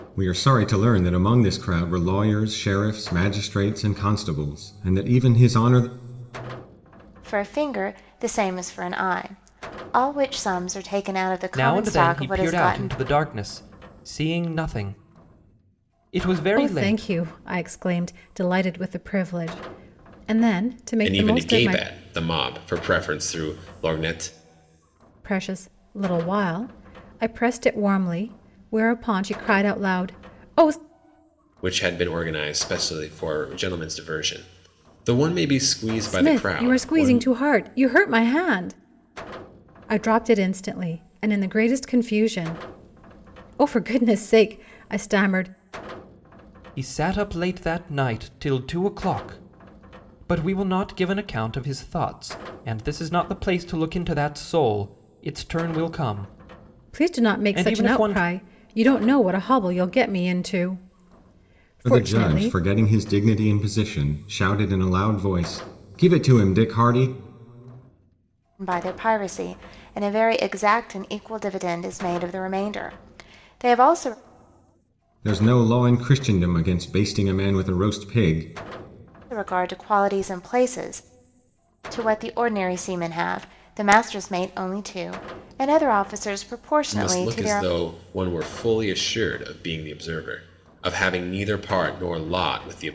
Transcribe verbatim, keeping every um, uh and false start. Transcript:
We are sorry to learn that among this crowd were lawyers, sheriffs, magistrates, and constables, and that even his honor... For a finger, the same as for an eye. All which sums are taken out of the common stock of what is gotten... Now and then he peered out into the darkness, seeing nothing. It was very late. Oh, thank you, I exclaimed, delighted with the privilege. And then, to make the most of my... And even a gay bat, the mob, for preference through lorgnette. Precious little while, I pressed it warmly, whereupon she cried out loud, "Oh!" Which had been organized specially for gentlemen's diversion. The one may be squeezed by the crowd. You are squeezing too hard. You hurt my hand. I dropped it instantly, and in the greatest confusion. "Oh, for goodness sake," I stammered. He sat up late that night till two o'clock. But we will not give an account of his thoughts, and this is not the place to look into that soul. Its turn will come. Please do not make and such an outcry. One... You don't know what a hobble you'll get me into. For the judge, forgetting his dignity and position, shouted in a loud voice, "Give it to him, Dick Hardy!" By their piracy, and a very exact and equal dividend is made of the remainder. They have also... There's no law in Christendom against basting a man with a roast pig. Regard to qualities and places, to what the ordinary seamen have, the master's mate only two, and other officers proportionately to their... Must look as though one were fully assured of being the observer, of having neither part nor lot with the